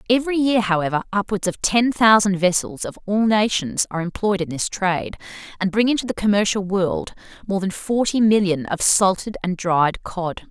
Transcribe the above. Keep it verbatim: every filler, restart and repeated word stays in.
Every year, however, upwards of ten thousand vessels of all nations are employed in this trade and bring into the commercial world more than forty million of salted and dried cod.